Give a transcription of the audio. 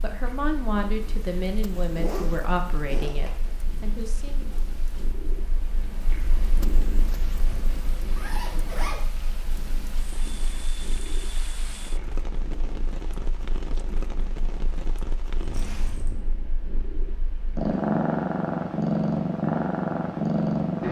But her mind wandered to the men and women who were operating it and who seemed